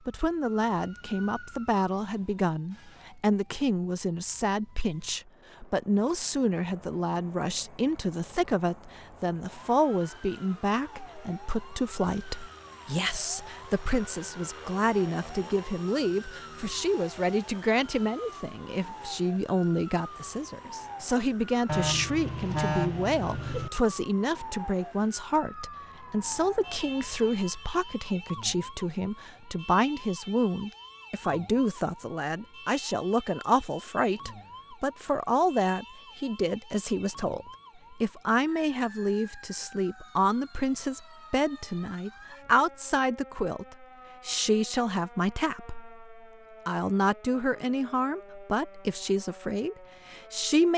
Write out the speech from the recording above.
But when the lad came up, the battle had begun, and the king was in a sad pinch. But no sooner had the lad rushed into the thick of it than the foe was beaten back and put to flight. Yes, the princess was glad enough to give him leave, for she was ready to grant him anything if she only got the scissors. So he began to shriek and to bewail. 'Twas enough to break one's heart. And so the king threw his pocket handkerchief to him to bind his wound. "If I do," thought the lad, "I shall look an awful fright." But for all that, he did as he was told. "If I may have leave to sleep on the prince's bed tonight, outside the quilt, she shall have my tap. I'll not do her any harm, but if she's afraid, she may